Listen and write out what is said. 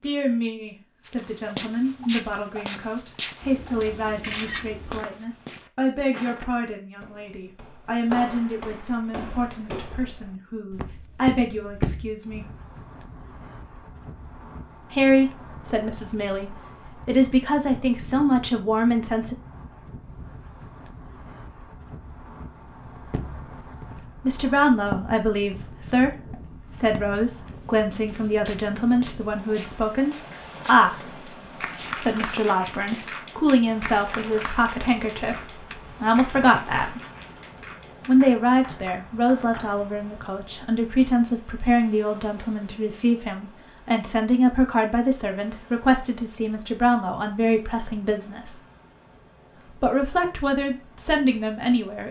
"Dear me," said the gentleman in the bottle green coat, hastily rising with great politeness, "I beg your pardon, young lady. I imagined it was some important person I beg you will excuse me." "Harry," said Mrs. Maylie, "it is because I think so much of warm and sensitive..." "Mr. Brownlow, I believe, sir?" said Rose, glancing from the other gentleman to the one who had spoken. "Ah!" said Mr. Losberne, cooling himself with his pocket handkerchief. "I almost forgot that." When they arrived there, Rose left Oliver in the coach, under pretence of preparing the old gentleman to receive him, and sending up her card by the servant, requested to see Mr. Brownlow on very pressing business. "But reflect whether sending them anywhere